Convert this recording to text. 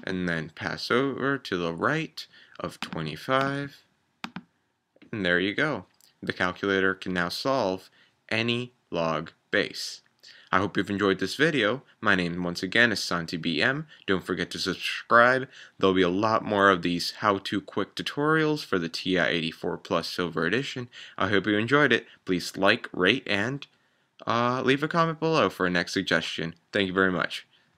and then pass over to the right of 25, and there you go. The calculator can now solve any log base. I hope you've enjoyed this video. My name once again is SantiBM. Don't forget to subscribe. There'll be a lot more of these how-to quick tutorials for the TI-84 Plus Silver Edition. I hope you enjoyed it. Please like, rate, and leave a comment below for a next suggestion. Thank you very much.